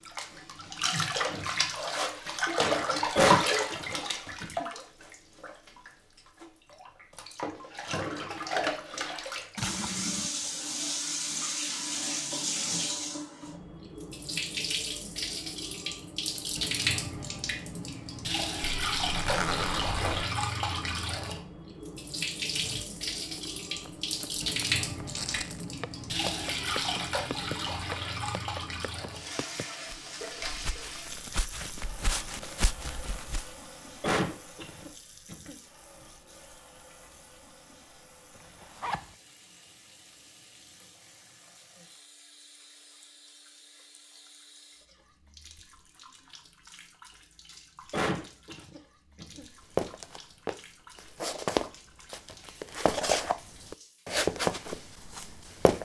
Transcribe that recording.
(no speech)